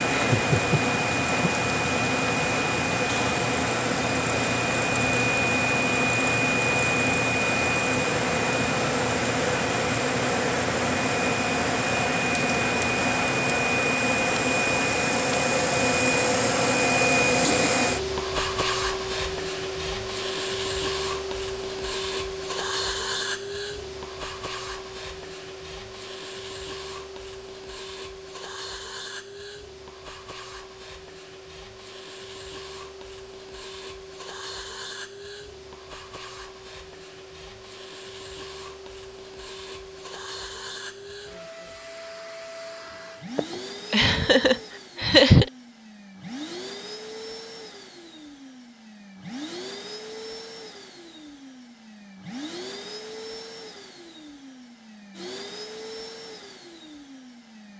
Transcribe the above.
(no speech)